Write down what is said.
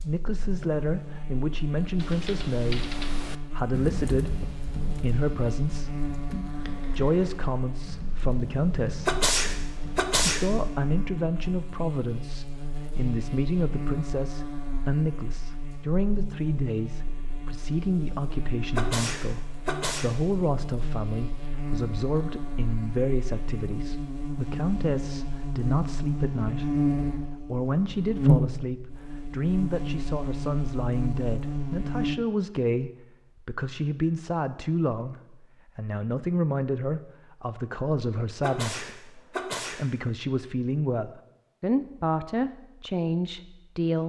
Nicholas's letter, in which he mentioned Princess Mary, had elicited, in her presence, joyous comments from the Countess. She saw an intervention of Providence in this meeting of the Princess and Nicholas. During the 3 days preceding the occupation of Moscow, the whole Rostov family was absorbed in various activities. The Countess did not sleep at night, or when she did fall asleep, dreamed that she saw her sons lying dead. Natasha was gay because she had been sad too long, and now nothing reminded her of the cause of her sadness, and because she was feeling well. Barter, change, deal.